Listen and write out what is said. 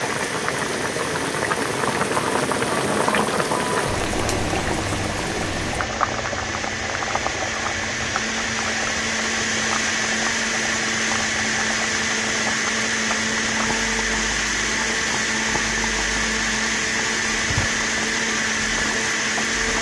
(no speech)